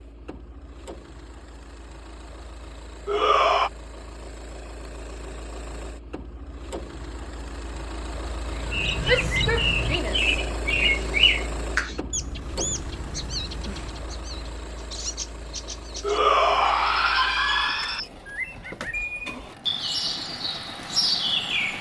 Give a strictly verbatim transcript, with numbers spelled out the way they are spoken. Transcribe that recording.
Mister Venus.